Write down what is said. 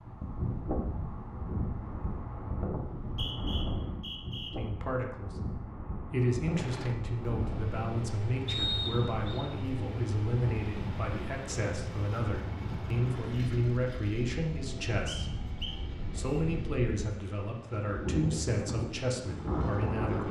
Particles. It is interesting to note the balance of nature, whereby one evil is eliminated by the excess of another. Aim for evening recreation is chess. So many players have developed that our 2 sets of chessmen are inadequate.